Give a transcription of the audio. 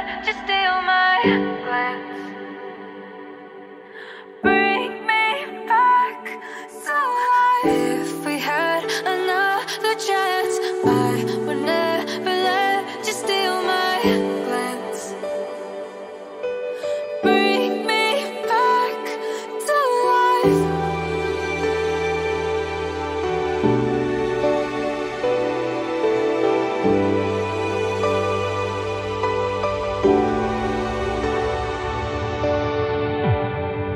Just steal my glance. Bring me back to life. If we had another chance, I would never let you steal my glance. Bring me back to life.